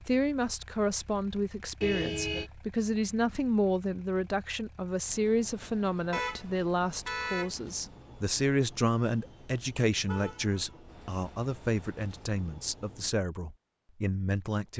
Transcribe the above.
Theory must correspond with experience, because it is nothing more than the reduction of a series of phenomena to their last causes. The serious drama and education lectures are other favourite entertainments of the cerebral in mental activity.